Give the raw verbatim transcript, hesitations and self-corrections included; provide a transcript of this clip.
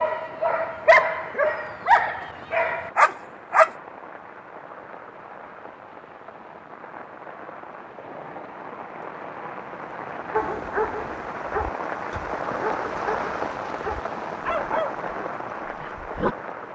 (no speech)